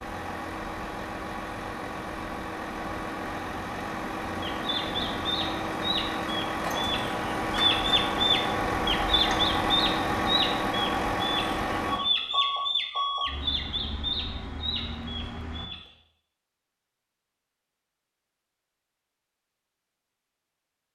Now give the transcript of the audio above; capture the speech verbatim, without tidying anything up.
(no speech)